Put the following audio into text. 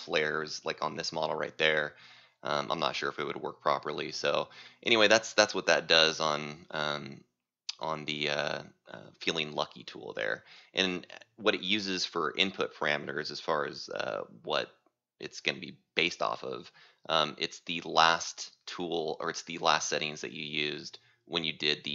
flares like on this model right there. I'm not sure if it would work properly. So anyway, that's what that does on the Feeling Lucky tool there. And what it uses for input parameters as far as what it's going to be based off of, it's the last tool, or it's the last settings that you used when you did the